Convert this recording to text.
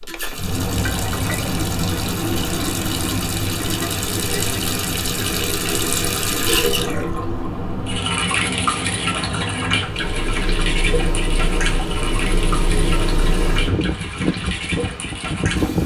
(no speech)